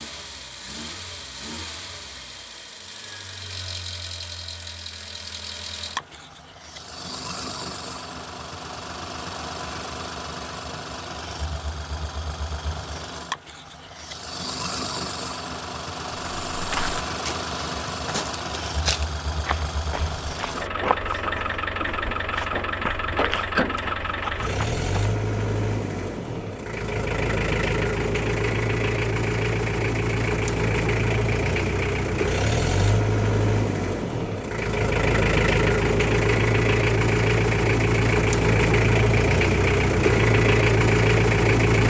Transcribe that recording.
(no speech)